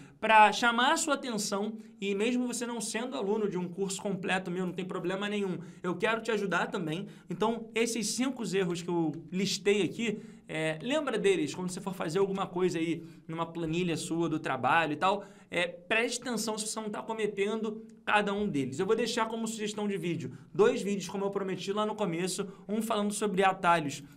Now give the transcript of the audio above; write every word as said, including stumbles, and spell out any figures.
para chamar a sua atenção, e mesmo você não sendo aluno de um curso completo meu, não tem problema nenhum, eu quero te ajudar também. Então, esses cinco erros que eu listei aqui, é, lembra deles quando você for fazer alguma coisa aí numa planilha sua do trabalho e tal, é, preste atenção se você não está cometendo cada um deles. Eu vou deixar como sugestão de vídeo dois vídeos, como eu prometi lá no começo, um falando sobre atalhos